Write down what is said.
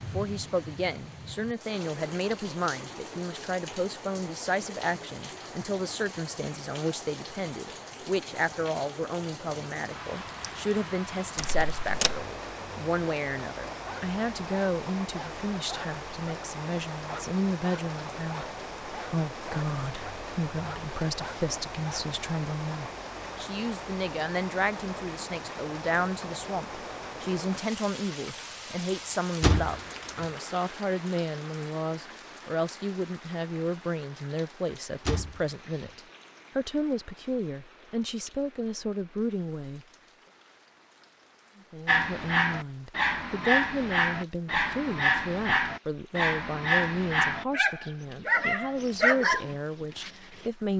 Before he spoke again, Sir Nathaniel had made up his mind that he must try to postpone decisive action until the circumstances on which they depended, which, after all, were only problematical, should have been tested satisfactorily, one way or another. "I had to go into the finished half to make some measurements, and in the bedroom I found... Oh, God!" he groaned, and pressed a fist against his trembling mouth. "She used the nigger, and then dragged him through the snake's hole down to the swamp. She is intent on evil, and hates someone we love." "I'm a soft-hearted man, Moneylaws, or else you wouldn't have your brains in their place at this present minute." Her tone was peculiar, and she spoke in a sort of brooding way, in her own mind. But then her manner had been peculiar throughout, for though by no means a harsh-looking man, he had a reserved air which, if maintained